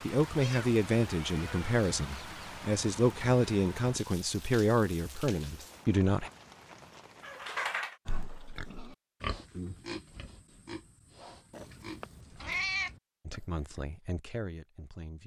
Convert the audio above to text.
The oak may have the advantage in the comparison, as his locality and consequent superiority are permanent. You do not. Monthly and carry it in plain view.